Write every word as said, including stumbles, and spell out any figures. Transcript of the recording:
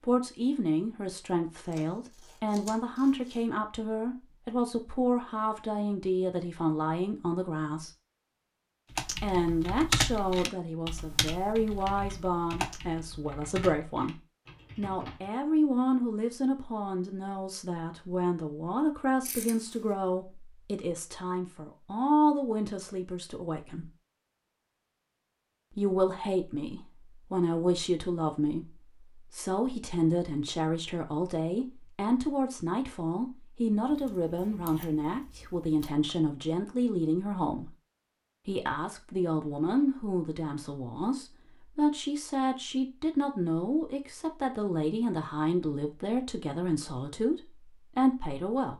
Towards evening her strength failed, and when the hunter came up to her, it was a poor half-dying deer that he found lying on the grass. And that showed that he was a very wise bard as well as a brave one. Now everyone who lives in a pond knows that when the watercress begins to grow, it is time for all the winter sleepers to awaken. You will hate me when I wish you to love me. So he tended and cherished her all day, and towards nightfall he knotted a ribbon round her neck with the intention of gently leading her home. He asked the old woman who the damsel was, but she said she did not know except that the lady and the hind lived there together in solitude, and paid her well.